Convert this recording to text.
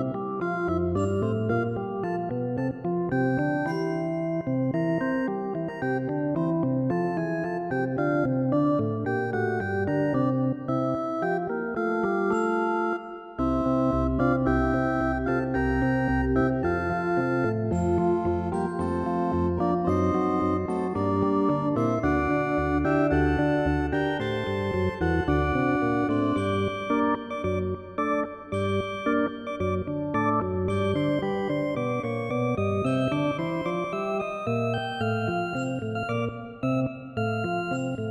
(no speech)